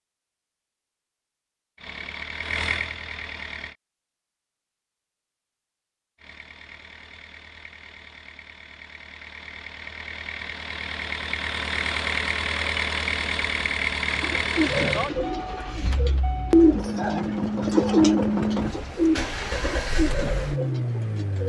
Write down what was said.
(no speech)